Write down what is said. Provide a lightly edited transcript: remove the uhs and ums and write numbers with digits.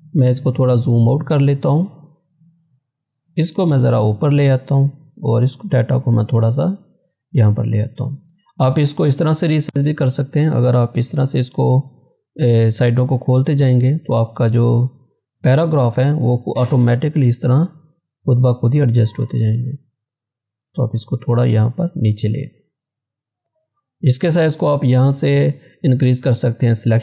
मैं इसको थोड़ा जूम आउट कर लेता हूँ, इसको मैं ज़रा ऊपर ले आता हूँ और इस डाटा को मैं थोड़ा सा यहाँ पर ले आता हूँ। आप इसको इस तरह से रीसाइज भी कर सकते हैं। अगर आप इस तरह से इसको साइडों को खोलते जाएंगे तो आपका जो पैराग्राफ है वो ऑटोमेटिकली इस तरह खुद ब खुद ही एडजस्ट होते जाएंगे। तो आप इसको थोड़ा यहाँ पर नीचे ले, इसके साइज़ को आप यहाँ से इंक्रीज़ कर सकते हैं।